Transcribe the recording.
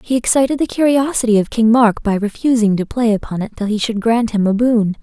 He excited the curiosity of King Mark by refusing to play upon it till he should grant him a boon.